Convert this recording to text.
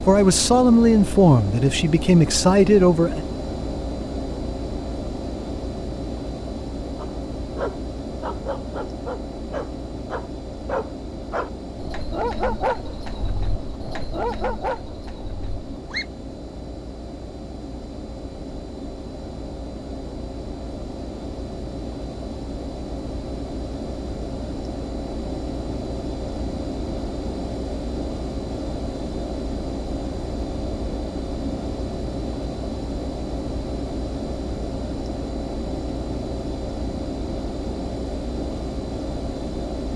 For I was solemnly informed that if she became excited over...